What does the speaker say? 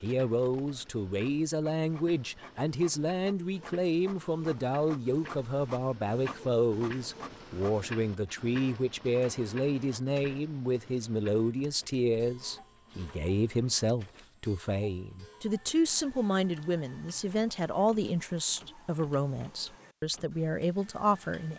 He arose to raise a language, and his land reclaim from the dull yoke of her barbaric foes, watering the tree which bears his lady's name with his melodious tears. He gave himself to fame. To the two simple-minded women, this event had all the interest of a romance that we are able to offer in